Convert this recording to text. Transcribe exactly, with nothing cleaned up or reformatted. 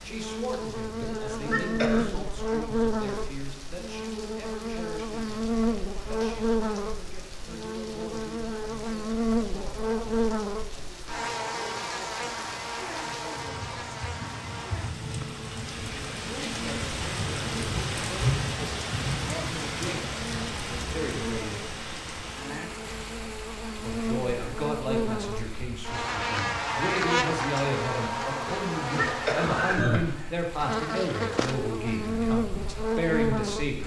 She swore to him that anything but results would declare tears that she would never cherish him, but she would their past noble gate, bearing the Savior.